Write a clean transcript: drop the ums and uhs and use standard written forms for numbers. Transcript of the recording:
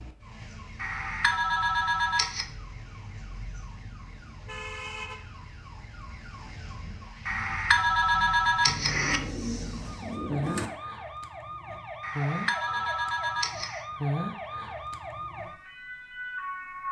(no speech)